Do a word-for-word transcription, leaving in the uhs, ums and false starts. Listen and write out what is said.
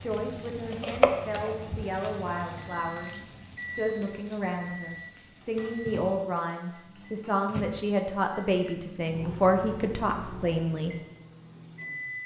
Joyce, with her hands filled with the yellow wildflowers, stood looking around her, singing the old rhyme, the song that she had taught the baby to sing before he could talk plainly.